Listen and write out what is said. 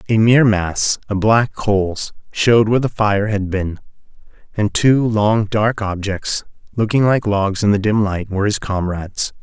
A mere mass of black coals showed where the fire had been, and 2 long dark objects, looking like logs in the dim light, were his comrades.